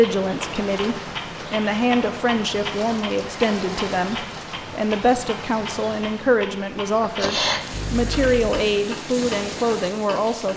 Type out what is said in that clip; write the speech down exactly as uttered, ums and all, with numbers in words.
Vigilance Committee, and the hand of friendship warmly extended to them, and the best of counsel and encouragement was offered. Material aid, food, and clothing were also